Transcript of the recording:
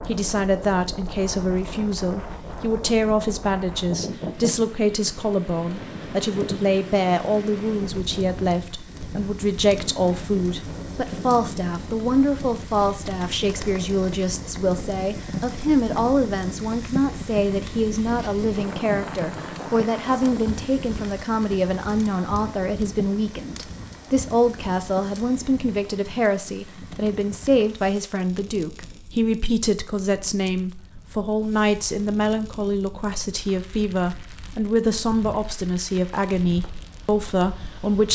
He decided that, in case of a refusal, he would tear off his bandages, dislocate his collar bone, that he would lay bare all the wounds which he had left, and would reject all food. But Falstaff, the wonderful Falstaff, Shakespeare's eulogists will say, of him at all events one cannot say that he is not a living character, or that having been taken from the comedy of an unknown author it has been weakened. This Oldcastle had once been convicted of heresy, but had been saved by his friend the Duke. He repeated Cosette's name for whole nights in the melancholy loquacity of fever, and with the sombre obstinacy of agony. Both on which